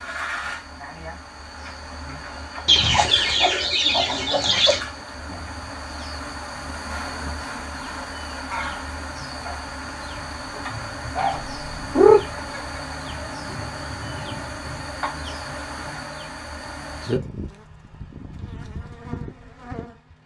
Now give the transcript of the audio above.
Yep.